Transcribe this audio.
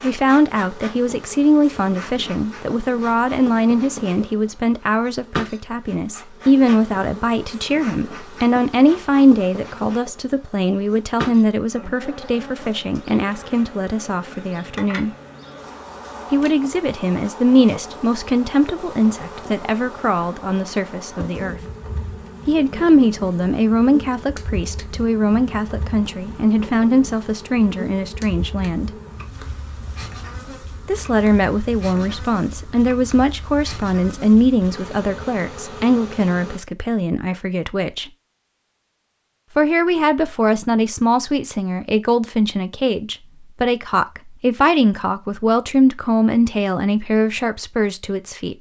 We found out that he was exceedingly fond of fishing, that with a rod and line in his hand he would spend hours of perfect happiness, even without a bite to cheer him, and on any fine day that called us to the plain we would tell him that it was a perfect day for fishing and ask him to let us off for the afternoon. He would exhibit him as the meanest, most contemptible insect that ever crawled on the surface of the earth. He had come, he told them, a Roman Catholic priest to a Roman Catholic country, and had found himself a stranger in a strange land. This letter met with a warm response, and there was much correspondence and meetings with other clerics, Anglican or Episcopalian, I forget which. For here we had before us not a small sweet singer, a goldfinch in a cage, but a cock, a fighting cock with well-trimmed comb and tail and a pair of sharp spurs to its feet.